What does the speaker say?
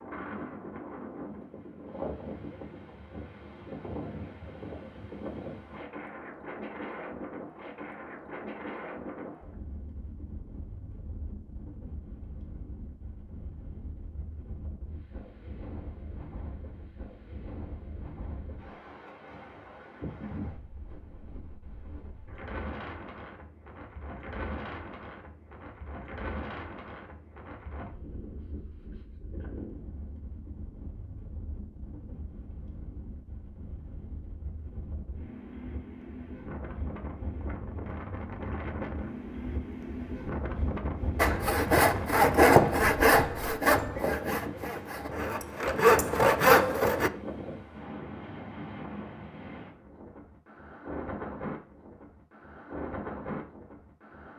(no speech)